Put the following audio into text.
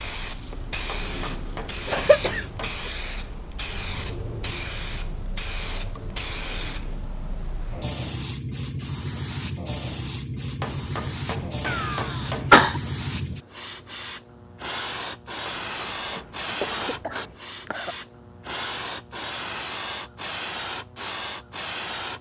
(no speech)